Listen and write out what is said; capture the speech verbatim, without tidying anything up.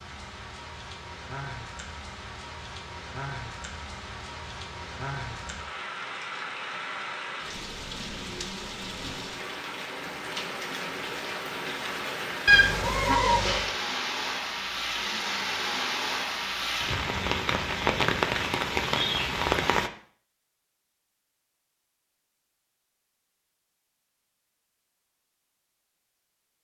(no speech)